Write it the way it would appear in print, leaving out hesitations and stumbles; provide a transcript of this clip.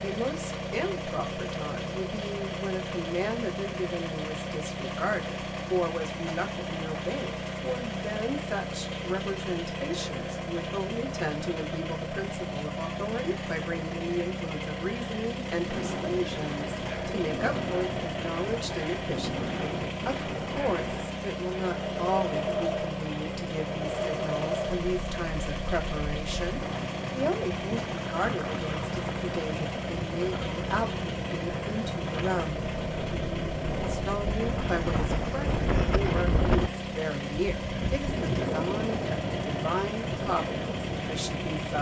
The most improper time would be when a command had been given and was disregarded, or was reluctantly obeyed, for then such representations would only tend to enfeeble the principle of authority by bringing in the influence of reasoning and persuasions to make up for its acknowledged inefficiency. Of course, it will not always be convenient to give these signals in these times of preparation. The only thing to be guarded against is the danger of being made outwardly into the realm. Strongly by what is present or is very near. It is the design of the divine providence that should be